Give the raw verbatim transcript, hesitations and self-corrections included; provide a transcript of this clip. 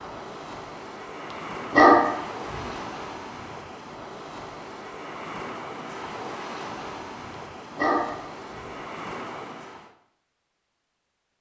(no speech)